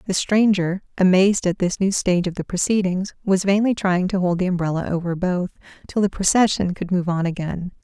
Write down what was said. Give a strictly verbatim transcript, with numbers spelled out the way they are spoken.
The stranger, amazed at this new stage of the proceedings, was vainly trying to hold the umbrella over both till the procession could move on again.